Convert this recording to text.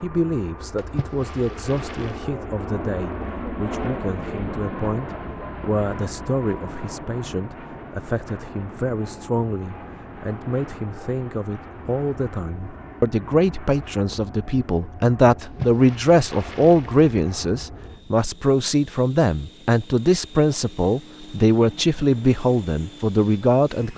He believes that it was the exhausting heat of the day which weakened him to a point where the story of his patient affected him very strongly and made him think of it all the time. For the great patrons of the people, and that the redress of all grievances must proceed from them, and to this principle they were chiefly beholden for the regard and